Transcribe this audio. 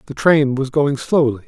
The train was going slowly.